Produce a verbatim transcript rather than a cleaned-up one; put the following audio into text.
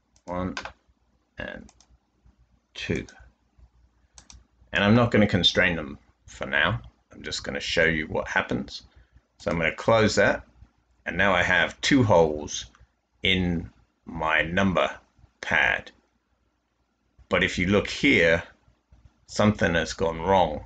one and two. And I'm not going to constrain them for now. I'm just going to show you what happens. So I'm going to close that, and now I have two holes in my number pad. But if you look here, something has gone wrong.